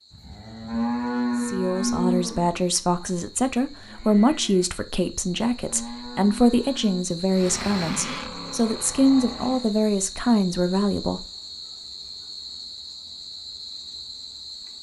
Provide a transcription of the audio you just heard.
Seals, otters, badgers, foxes, etc. were much used for capes and jackets, and for the edgings of various garments, so that skins of all the various kinds were valuable.